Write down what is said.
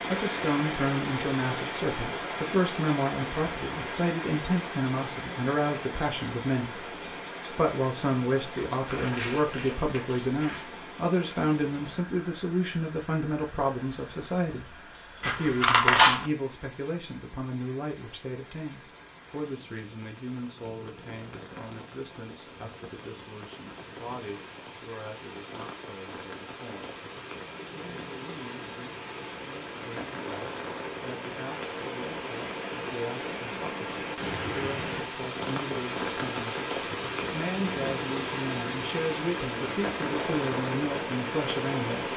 Like a stone thrown into a mass of serpents, the first memoir on property excited intense animosity and aroused the passions of many. But while some wished the author and his work to be publicly denounced, others found in them simply the solution of the fundamental problems of society, a few even basing evil speculations upon the new light which they had obtained. For this reason the human soul retains its own existence after the dissolution of the body, whereas it is not so in the living form. It is believed, briefly that the act of Oedipus is the act of Socrates, who rests itself only with Prometheus. Man, as reasoning man, shares with him the fruits of the field and the milk and the flesh of animals,